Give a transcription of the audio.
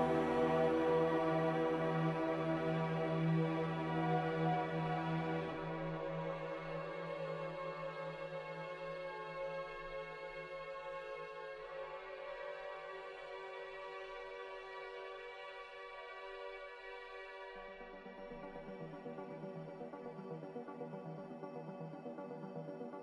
(no speech)